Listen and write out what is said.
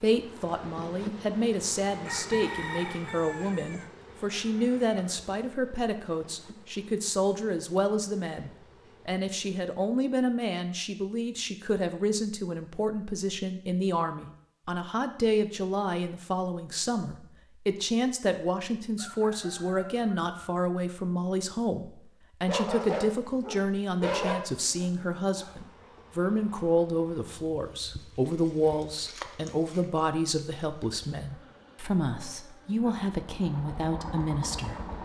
Fate, thought Molly, had made a sad mistake in making her a woman, for she knew that in spite of her petticoats, she could soldier as well as the men. And if she had only been a man, she believed she could have risen to an important position in the army. On a hot day of July in the following summer, it chanced that Washington's forces were again not far away from Molly's home, and she took a difficult journey on the chance of seeing her husband. Vermin crawled over the floors, over the walls, and over the bodies of the helpless men. From us, you will have a king without a minister.